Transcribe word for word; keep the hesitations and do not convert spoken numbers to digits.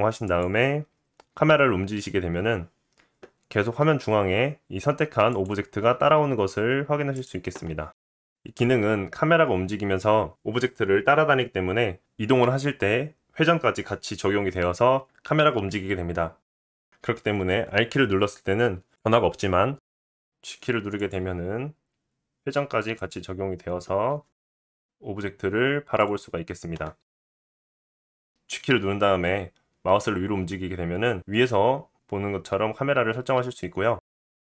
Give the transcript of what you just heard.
하신 다음에 카메라를 움직이시게 되면은 계속 화면 중앙에 이 선택한 오브젝트가 따라오는 것을 확인하실 수 있겠습니다. 이 기능은 카메라가 움직이면서 오브젝트를 따라다니기 때문에 이동을 하실 때 회전까지 같이 적용이 되어서 카메라가 움직이게 됩니다. 그렇기 때문에 R키를 눌렀을 때는 변화가 없지만 G키를 누르게 되면은 회전까지 같이 적용이 되어서 오브젝트를 바라볼 수가 있겠습니다. G키를 누른 다음에 마우스를 위로 움직이게 되면은 위에서 보는 것처럼 카메라를 설정하실 수 있고요.